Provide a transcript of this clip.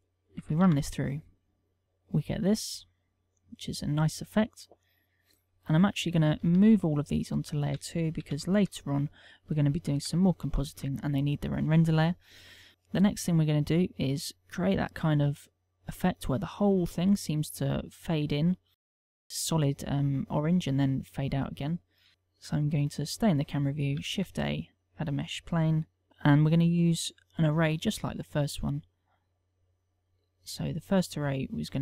if we run this through, we get this, which is a nice effect. And I'm actually going to move all of these onto layer 2 because later on we're going to be doing some more compositing and they need their own render layer. The next thing we're going to do is create that kind of effect where the whole thing seems to fade in solid orange and then fade out again. So I'm going to stay in the camera view, Shift A, add a mesh plane, and we're going to use an array just like the first one. So the first array was going